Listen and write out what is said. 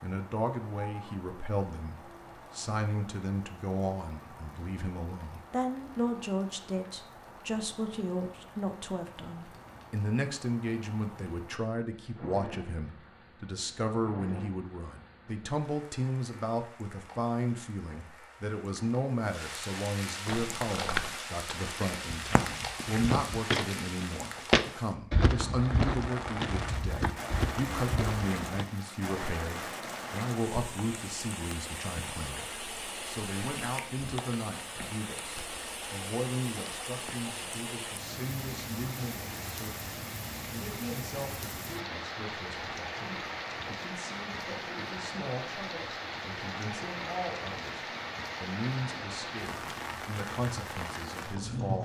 In a dogged way, he repelled them, signing to them to go on and leave him alone. Then Lord George did just what he ought not to have done. In the next engagement, they would try to keep watch of him, to discover when he would run. They tumbled teams about with a fine feeling that it was no matter so long as their column got to the front in time. We'll not work with it anymore. Come, let us undo the work we did today. You cut down the embankments you repaired, and I will uproot the seedlings which I planted. So they went out into the night to do this, avoiding the obstructions due to continuous movement of the surface. He gave himself to fitness with his protection, and conceived that with a small trouble, and convincing all others the means of escape from the consequences of his fall.